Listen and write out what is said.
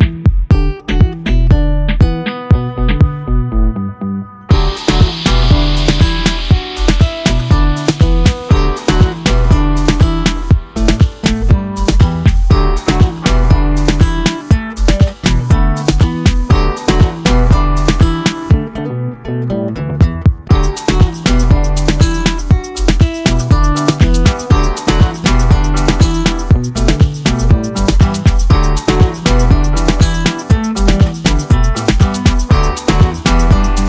(no speech)